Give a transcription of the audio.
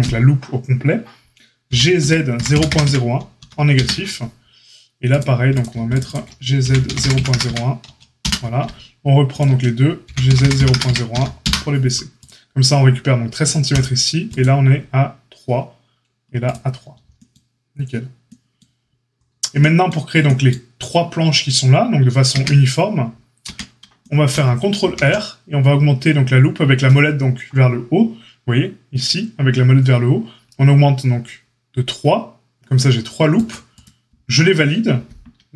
donc la loupe au complet. GZ 0.01 en négatif. Et là, pareil, donc on va mettre GZ 0.01. Voilà. On reprend donc les deux, GZ 0.01 pour les baisser. Comme ça, on récupère donc 13 cm ici. Et là, on est à 3. Et là, à 3. Nickel. Et maintenant, pour créer donc les 3 planches qui sont là, donc de façon uniforme, on va faire un CTRL R et on va augmenter donc la loupe avec la molette donc vers le haut. Vous voyez, ici, avec la molette vers le haut. On augmente donc de 3. Comme ça, j'ai 3 loupes. Je les valide.